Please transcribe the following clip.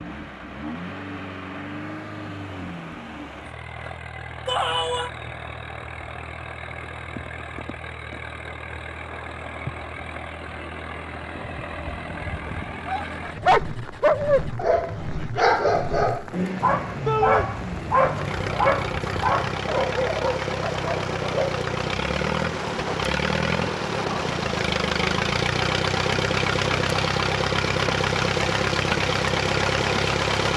(no speech)